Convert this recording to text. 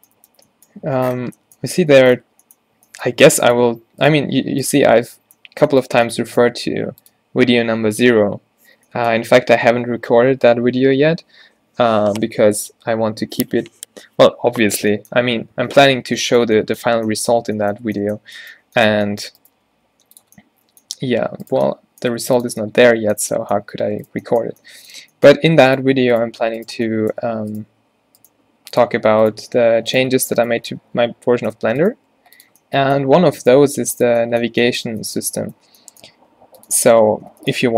We see there, I guess you see I've a couple of times referred to video number 0. In fact, I haven't recorded that video yet because I want to keep it, well, obviously, I'm planning to show the final result in that video, and yeah, well, the result is not there yet, so how could I record it? But in that video I'm planning to talk about the changes that I made to my version of Blender, and one of those is the navigation system. So if you